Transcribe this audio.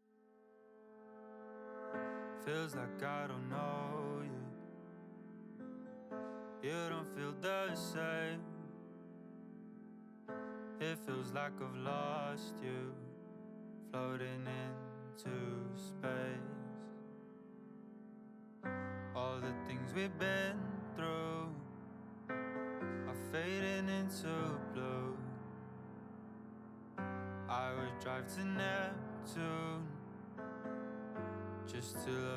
Feels like I don't know you. You don't feel the same. It feels like I've lost you, floating into space. All the things we've been through are fading into blue. I would drive to Neptune just to